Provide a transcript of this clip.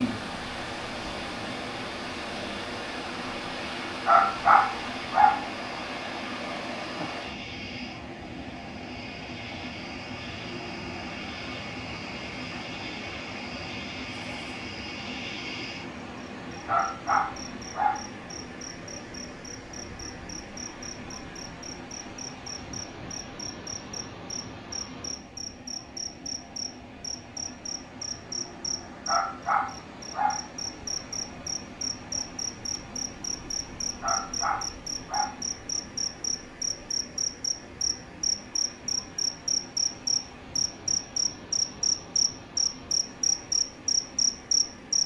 (no speech)